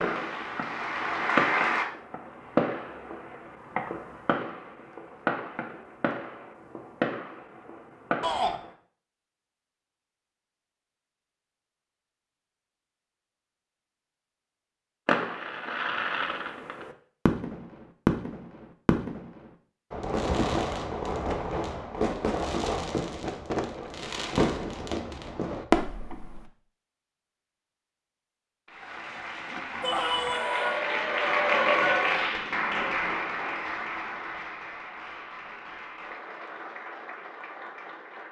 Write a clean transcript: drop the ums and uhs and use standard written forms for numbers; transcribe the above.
(no speech)